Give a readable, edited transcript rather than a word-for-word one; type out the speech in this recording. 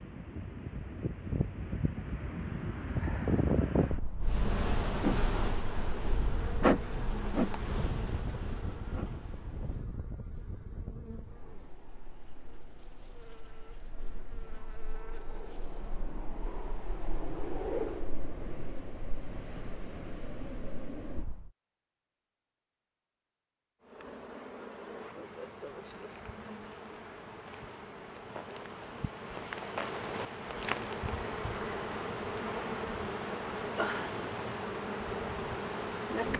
(no speech)